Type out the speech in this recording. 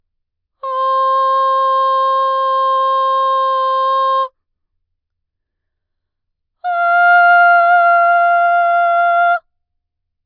(no speech)